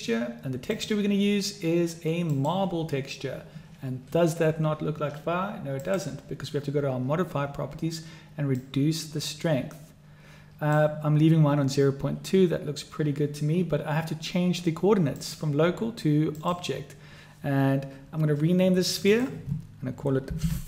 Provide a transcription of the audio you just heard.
and the texture we're going to use is a marble texture. And does that not look like fire? No, it doesn't, because we have to go to our modify properties and reduce the strength. I'm leaving mine on 0.2. That looks pretty good to me, but I have to change the coordinates from local to object. And I'm going to rename this sphere. I'm going to call it